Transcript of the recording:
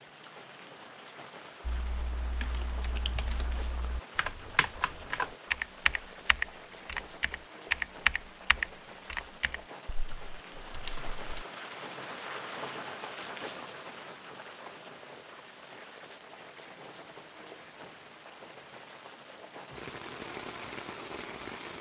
(no speech)